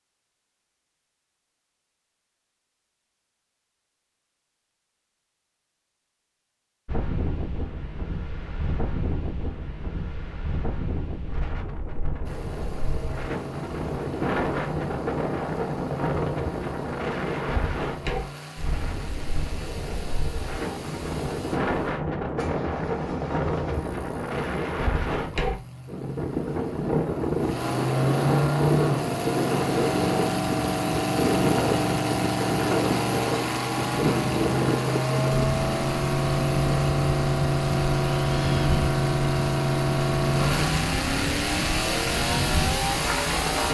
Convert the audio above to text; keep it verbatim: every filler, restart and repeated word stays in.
(no speech)